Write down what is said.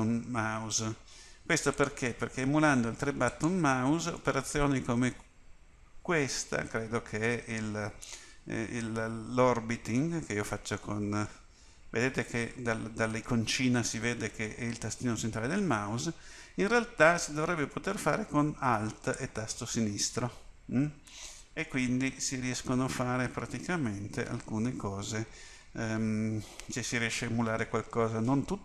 mouse. Questo perché? Perché emulando il 3-button mouse, operazioni come questa, credo che è l'orbiting che io faccio con... Vedete che dall'iconcina si vede che è il tastino centrale del mouse, in realtà si dovrebbe poter fare con Alt e tasto sinistro. E quindi si riescono a fare praticamente alcune cose, cioè si riesce a emulare qualcosa, non tutto